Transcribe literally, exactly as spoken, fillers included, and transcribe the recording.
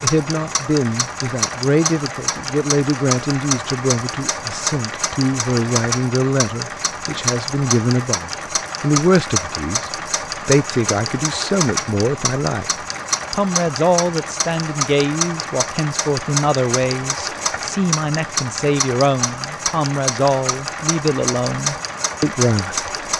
It had not been without great difficulty that Lady Grant induced her brother to assent to her writing the letter which has been given above. And the worst of it is, they think I could do so much more if I liked. Comrades all that stand and gaze, walk henceforth in other ways, see my neck and save your own. Comrades all, leave it alone. Right.